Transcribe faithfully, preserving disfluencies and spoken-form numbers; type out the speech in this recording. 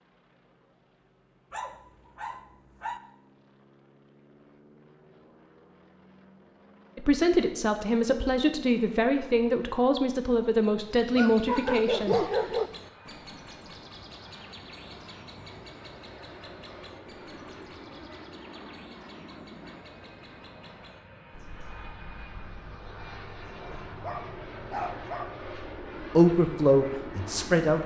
It presented itself to him as a pleasure to do the very thing that would cause Mister Tulliver the most deadly mortification. Overflow and spread out